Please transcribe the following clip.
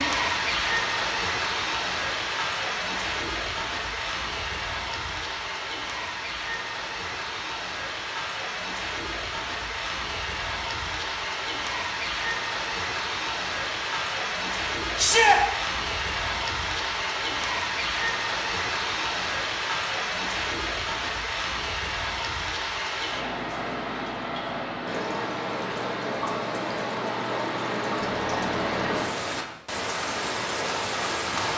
(no speech)